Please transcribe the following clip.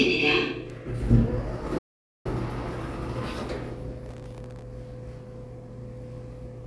(no speech)